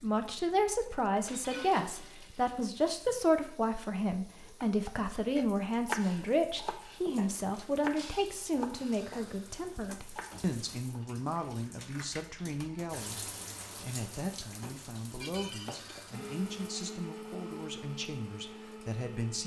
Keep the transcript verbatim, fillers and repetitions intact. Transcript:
Much to their surprise, he said yes, that was just the sort of wife for him, and if Catherine were handsome and rich, he himself would undertake soon to make her good-tempered. In the remodeling of these subterranean galleries, and at that time we found below these an ancient system of corridors and chambers that had been